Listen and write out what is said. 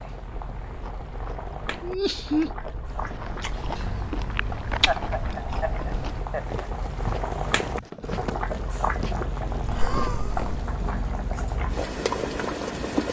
(no speech)